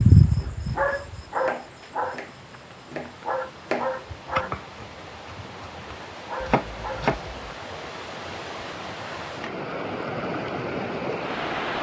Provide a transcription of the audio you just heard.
(no speech)